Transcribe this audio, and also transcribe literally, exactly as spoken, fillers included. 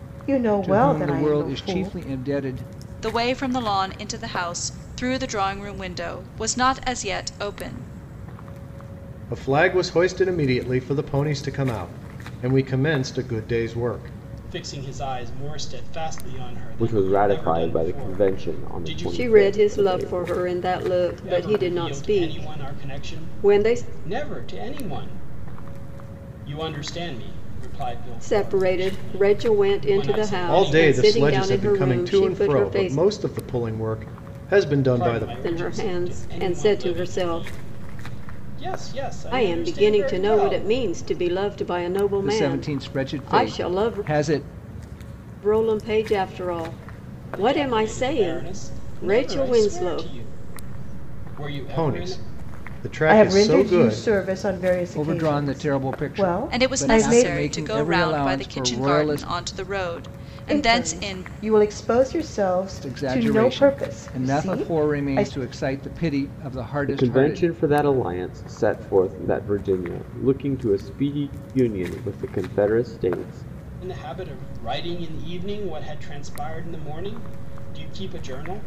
You know well that I am no fool. To whom the world is chiefly indebted. The way from the lawn into the house, through the drawing-room window, was not as yet open. A flag was hoisted immediately for the ponies to come out, and we commenced a good day's work. Fixing his eyes more steadfastly on her, which was ratified by the convention on the twenty-fifth. She read his love for her in that look, but he did not speak. When they never to anyone. You understand me, replied Bill. Separated, Rachel went into the house. All day the sledges had been coming to and fro, but most of the pulling work has been done by the in her hands, and said to herself, Yes, yes. I, I am beginning to know well. what it means to be loved by a noble man. The seventeenth spreadsheet I shall love has it. Roland Page after all. What am I saying? Rachel Winslow. Ponies. The track I have is rendered so good. You service on various occasions. Overdrawn the terrible picture. Well, and it was necessary to go round by the kitchen garden onto the road, and thence in. You will expose yourselves to no purpose. And nothing for remains I to excite the pity of the hardest. The convention hearted. for that alliance set forth that Virginia, looking to a speedy union with the Confederate States. In the habit of writing in the evening what had transpired in the morning? Do you keep a journal?